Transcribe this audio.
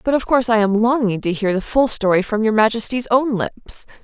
But of course I am longing to hear the full story from your Majesty's own lips.